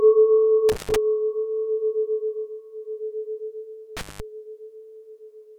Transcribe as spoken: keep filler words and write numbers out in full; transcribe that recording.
(no speech)